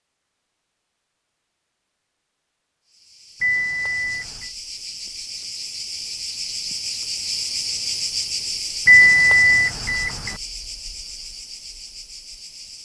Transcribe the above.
(no speech)